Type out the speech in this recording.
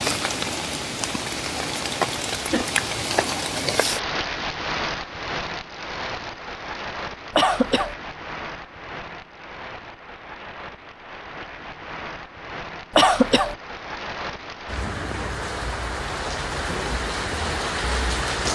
(no speech)